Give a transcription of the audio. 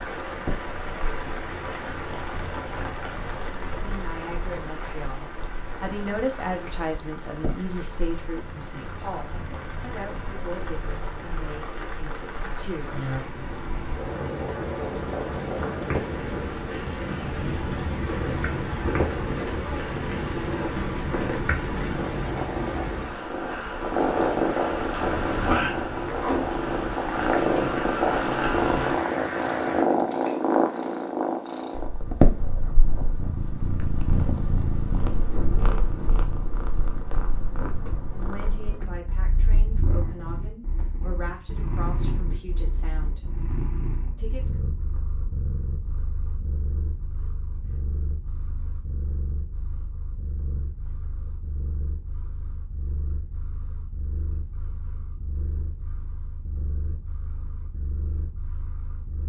East in Niagara and Montreal, having noticed advertisements of an easy stage route from St. Paul, set out for Fort Dickens in May 1862. Yeah. By pack train from Okanagan or rafted across from Puget Sound. Tickets